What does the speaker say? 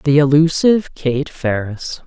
The elusive Kate Ferris.